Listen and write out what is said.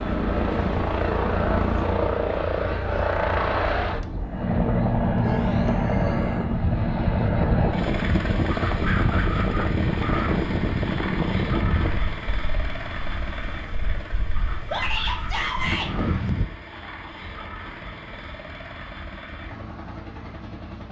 (no speech)